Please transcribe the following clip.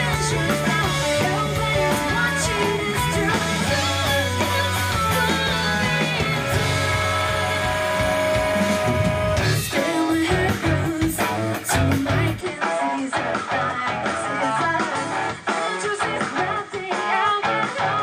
(no speech)